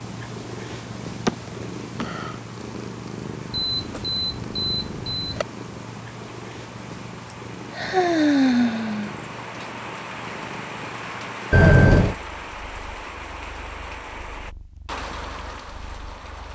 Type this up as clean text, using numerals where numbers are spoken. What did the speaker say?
(no speech)